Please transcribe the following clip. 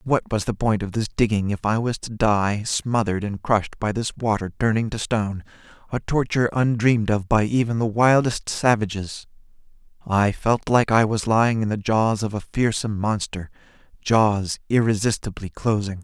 What was the point of this digging if I was to die, smothered and crushed by this water turning to stone, a torture undreamed of by even the wildest savages? I felt like I was lying in the jaws of a fearsome monster, jaws irresistibly closing.